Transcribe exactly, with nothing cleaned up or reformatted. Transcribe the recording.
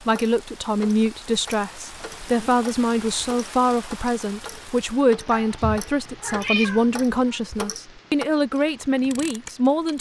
Maggie looked at Tom in mute distress. Their father's mind was so far off the present, which would, by and by, thrust itself on his wandering consciousness. Been ill a great many weeks, more than